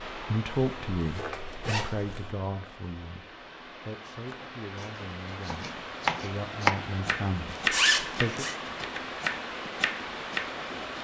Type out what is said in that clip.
and talk to you and pray to God for you. Let's say to your right hand, the upright is coming.